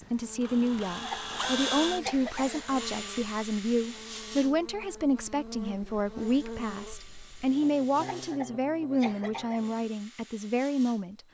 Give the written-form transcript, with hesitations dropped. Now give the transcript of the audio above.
and to see the new yacht are the only two present objects he has in view. Midwinter has been expecting him for a week past, and he may walk into this very room in which I am writing at this very moment,